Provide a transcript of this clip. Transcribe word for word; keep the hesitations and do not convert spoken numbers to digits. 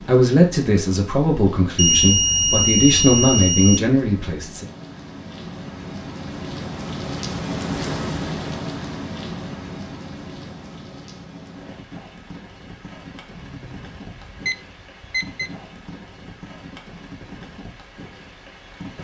I was led to this as a probable conclusion by the additional mame being generally placed.